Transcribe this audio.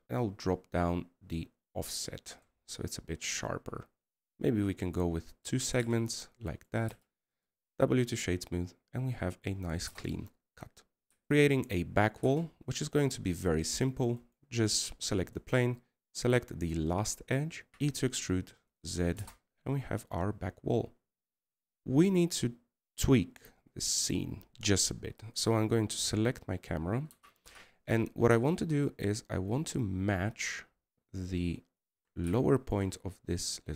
I'll drop down the offset so it's a bit sharper. Maybe we can go with 2 segments like that. W to shade smooth, and we have a nice clean cut. Creating a back wall, which is going to be very simple. Just select the plane, select the last edge, E to extrude, Z, and we have our back wall. We need to tweak the scene just a bit. So I'm going to select my camera, and what I want to do is I want to match the lower point of this little